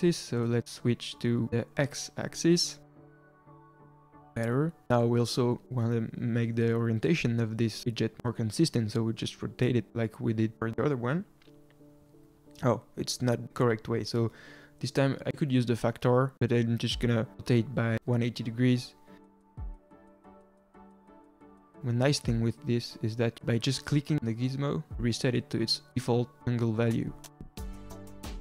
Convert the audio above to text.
So let's switch to the x-axis. Better. Now we also want to make the orientation of this widget more consistent, so we just rotate it like we did for the other one. Oh, it's not the correct way, so this time I could use the factor, but I'm just gonna rotate by 180 degrees. The nice thing with this is that by just clicking the gizmo, reset it to its default angle value.